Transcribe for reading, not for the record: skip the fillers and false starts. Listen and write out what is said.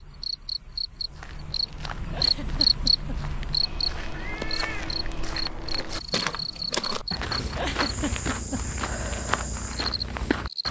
(no speech)